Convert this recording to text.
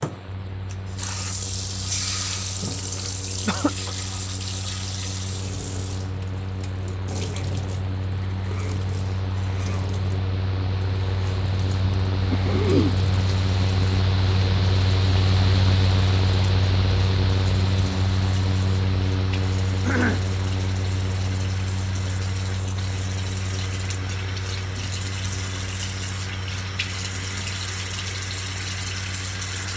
(no speech)